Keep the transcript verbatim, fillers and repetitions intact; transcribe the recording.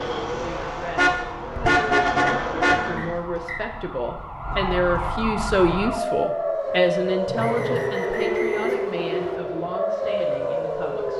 They're more respectable, and there are few so useful as an intelligent and patriotic man of long standing in the public